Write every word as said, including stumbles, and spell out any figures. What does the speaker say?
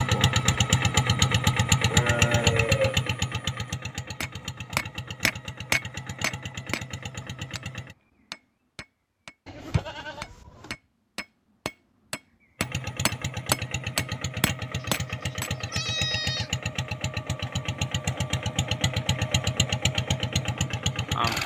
(no speech)